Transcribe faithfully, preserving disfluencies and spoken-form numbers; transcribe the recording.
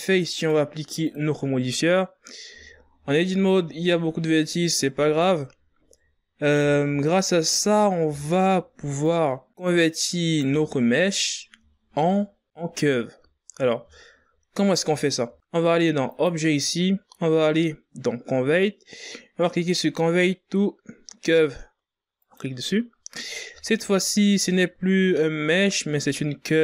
fait, ici on va appliquer nos remodifieurs. En edit mode, il y a beaucoup de bêtises, c'est pas grave. Euh, grâce à ça, on va pouvoir convertir notre mèche en, en curve. Alors, comment est-ce qu'on fait ça? On va aller dans objet ici, on va aller dans convert, on va cliquer sur convert to curve. On clique dessus. Cette fois-ci, ce n'est plus un mesh, mais c'est une curve.